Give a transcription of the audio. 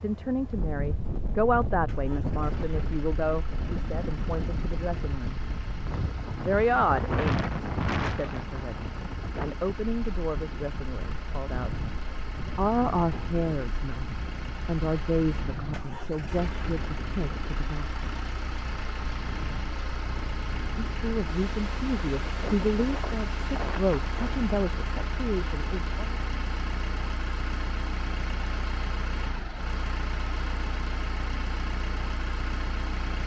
Then turning to Mary, "Go out that way, Miss Marston, if you will go," he said, and pointed to the dressing room. "Very odd, ain't it?" said Mr. Redmain, and opening the door of his dressing room, called out, "Are our hairs nice, and our days forgotten, till death gives a hint to the doctor?" History of weak enthusiasts who believe that such growth, such embellishment, such creation is all.